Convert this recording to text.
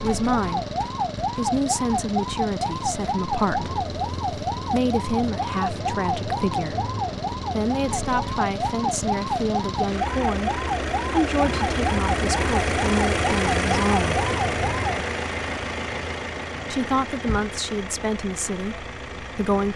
It was mine. His new sense of maturity set him apart, made of him a half-tragic figure. Then they had stopped by a fence near a field of young corn, and George had taken off his coat and laid it down on his arm. She thought that the months she had spent in the city, the going